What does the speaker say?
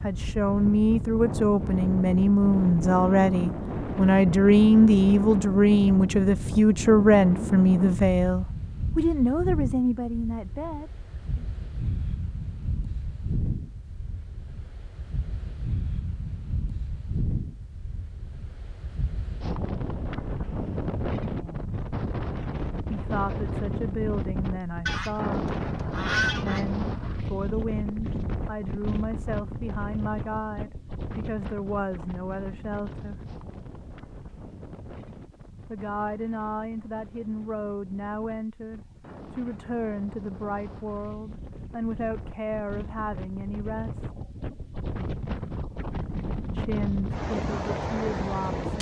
had shown me through its opening many moons already, when I dreamed the evil dream which of the future rent for me the veil. We didn't know there was anybody in that bed. We thought that such a building then I saw. Then, for the wind, I drew myself behind my guide, because there was no other shelter. The guide and I into that hidden road now entered, to return to the bright world, and without care of having any rest. Chins twinkled with teardrops